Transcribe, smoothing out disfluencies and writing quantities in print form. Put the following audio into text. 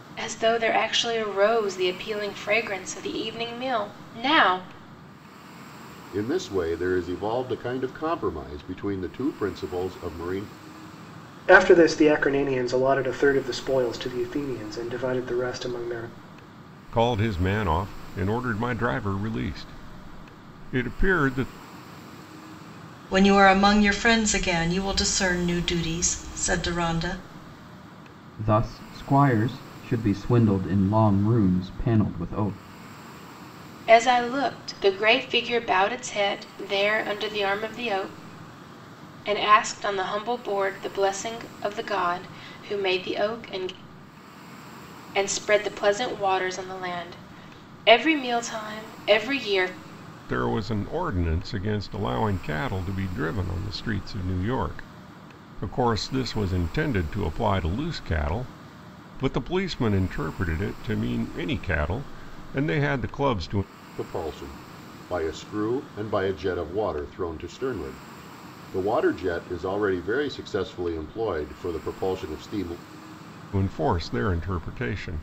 as though there actually arose the appealing fragrance of the evening meal. Now! In this way, there has evolved a kind of compromise between the two principles of marine. After this, the Acarnanians allotted a third of the spoils to the Athenians and divided the rest among their... Called his man off and ordered my driver released. It appeared that... When you are among your friends again, you will discern new duties, said Deronda. Thus, squires should be swindled in long runes paneled with oak. As I looked, the great figure bowed its head there under the arm of the oak, and asked on the humble board the blessing of the god who made the oak and spread the pleasant waters on the land. Every mealtime, every year, there was an ordinance against allowing cattle to be driven on the streets of New York. Of course, this was intended to apply to loose cattle, but the policemen interpreted it to mean any cattle, and they had the clubs to propulsion by a screw and by a jet of water thrown to sternward. The water jet is already very successfully employed for the propulsion of steam to enforce their interpretation.